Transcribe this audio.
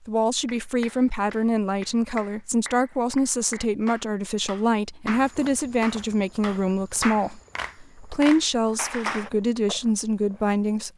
The walls should be free from pattern and light and color, since dark walls necessitate much artificial light and have the disadvantage of making a room look small. Plain shelves filled with good additions and good bindings